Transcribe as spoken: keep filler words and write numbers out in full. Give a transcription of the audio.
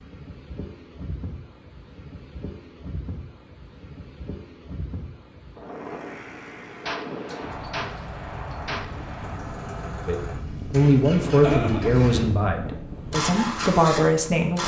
Only one-fourth of the air was imbibed. The barbarous name of